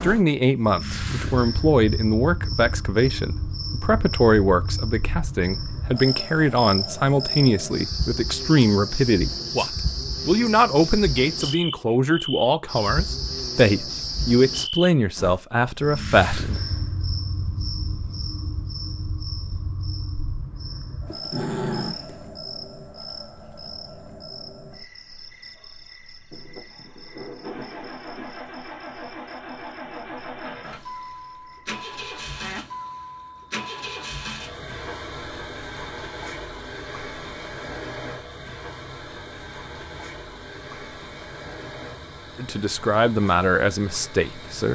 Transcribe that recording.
During the 8 months which were employed in the work of excavation, the preparatory works of the casting had been carried on simultaneously with extreme rapidity. What? Will you not open the gates of the enclosure to all comers? Faith, you explain yourself after a fashion. To describe the matter as a mistake, sir.